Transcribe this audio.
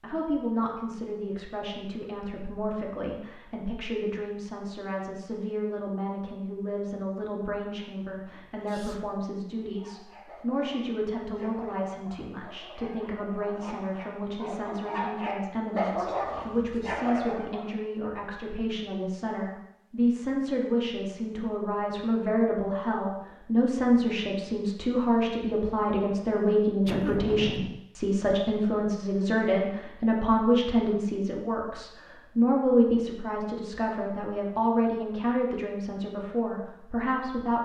I hope you will not consider the expression too anthropomorphically and picture the dream censor as a severe little mannequin who lives in a little brain chamber and there performs his duties. Nor should you attempt to localize him too much, to think of a brain center from which his censoring influence emanates, and which would cease with the injury or extirpation of his center. These censored wishes seem to arise from a veritable hell. No censorship seems too harsh to be applied against their waking interpretation. See such influence is exerted, and upon which tendencies it works. Nor will we be surprised to discover that we have already encountered the dream censor before, perhaps without